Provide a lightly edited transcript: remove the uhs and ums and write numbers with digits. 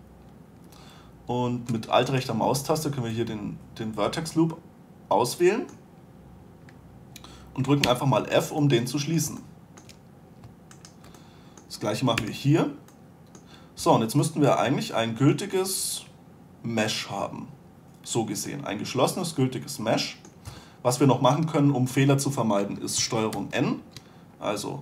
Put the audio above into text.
Und mit Alt-rechter Maustaste können wir hier den Vertex Loop auswählen und drücken einfach mal F, um den zu schließen. Das gleiche machen wir hier. So, und jetzt müssten wir eigentlich ein gültiges Mesh haben. So gesehen, ein geschlossenes, gültiges Mesh. Was wir noch machen können, um Fehler zu vermeiden, ist STRG N, also